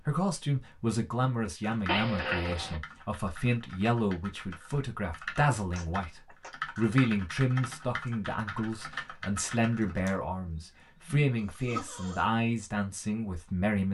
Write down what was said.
Her costume was a glamorous yama-yama creation of a faint yellow which would photograph dazzling white, revealing trim stockinged ankles and slender bare arms, framing face and eyes dancing with merriment.